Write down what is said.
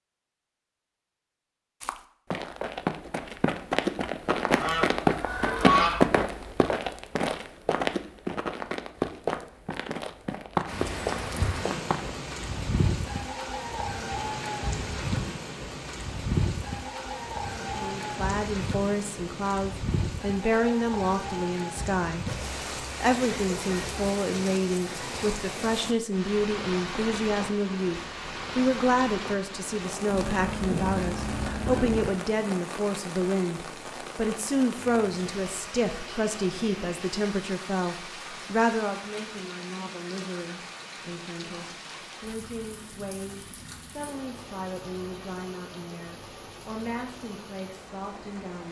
Clad in forests and clouds, and bearing them loftily in the sky. Everything seemed full and radiant with the freshness and beauty and enthusiasm of youth. We were glad at first to see the snow packing about us, hoping it would deaden the force of the wind. But it soon froze into a stiff, crusty heap as the temperature fell, rather augmenting our novel misery. Floating, waves, settling silently in the dry mountain air, or massed in flakes soft and downy,